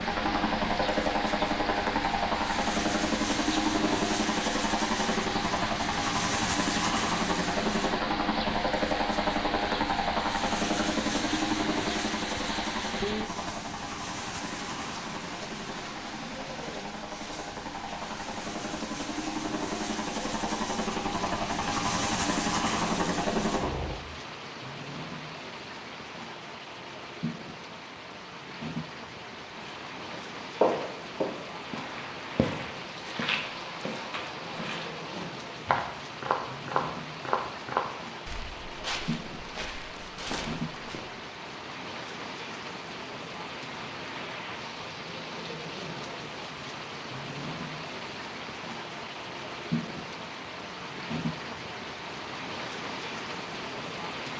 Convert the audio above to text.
(no speech)